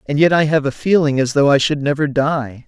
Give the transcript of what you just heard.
and yet I have a feeling as though I should never die.